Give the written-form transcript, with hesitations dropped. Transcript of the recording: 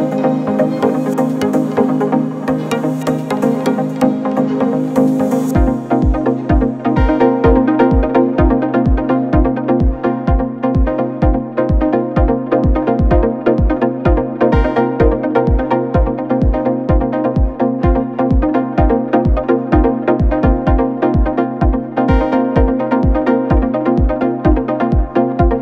(no speech)